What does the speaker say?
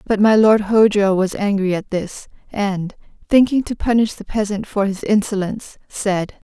But my lord Hojo was angry at this, and, thinking to punish the peasant for his insolence, said,